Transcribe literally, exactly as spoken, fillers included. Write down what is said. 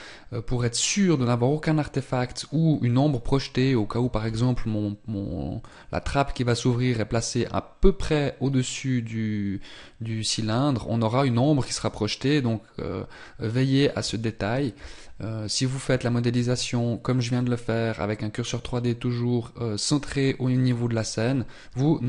euh, pour être sûr de n'avoir aucun artefact ou une ombre projetée, au cas où par exemple mon, mon, la trappe qui va s'ouvrir est placée à peu près au-dessus du, du cylindre, on aura une ombre qui sera projetée, donc euh, veillez à ce détail. Euh, si vous faites la modélisation comme je viens de le faire, avec un curseur trois D toujours euh, centré au niveau de la scène, vous